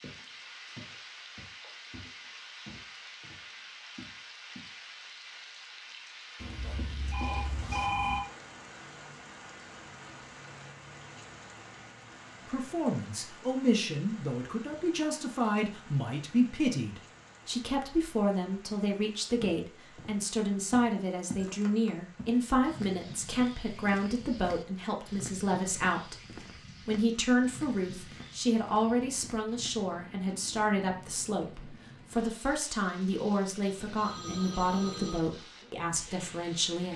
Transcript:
Performance, omission, though it could not be justified, might be pitied. She kept before them till they reached the gate, and stood inside of it as they drew near. In 5 minutes, Kemp had grounded the boat and helped Mrs. Levis out. When he turned for Ruth, she had already sprung ashore and had started up the slope. For the first time, the oars lay forgotten in the bottom of the boat. He asked deferentially